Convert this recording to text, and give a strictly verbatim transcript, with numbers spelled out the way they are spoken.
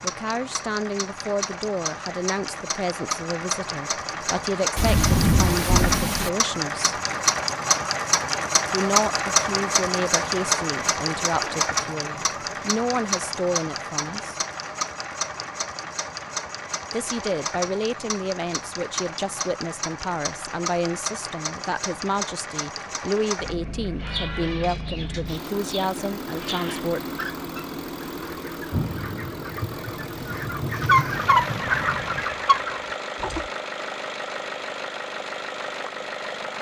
The carriage standing before the door had announced the presence of a visitor, but he had expected to find one of his parishioners. "Do not accuse your neighbour hastily," interrupted the curé. "No one has stolen it from us." This he did by relating the events which he had just witnessed in Paris, and by insisting that His Majesty Louis the eighteenth had been welcomed with enthusiasm and transport.